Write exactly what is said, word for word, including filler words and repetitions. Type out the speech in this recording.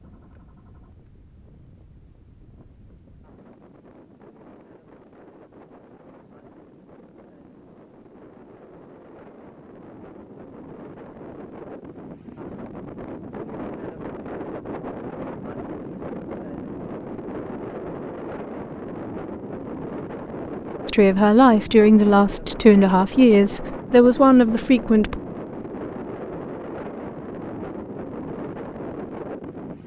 Of her life during the last two and a half years, there was one of the frequent